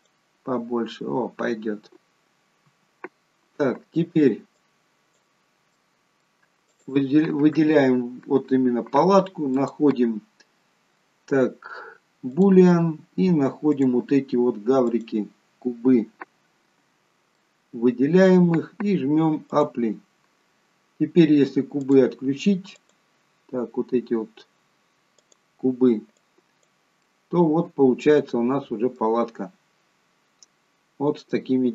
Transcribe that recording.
побольше. О, пойдет. Так, теперь выделяем вот именно палатку, находим так boolean и находим вот эти вот гаврики, кубы. Выделяем их и жмем apply. Теперь, если кубы отключить, так вот эти вот кубы, то вот получается у нас уже палатка. Вот с такими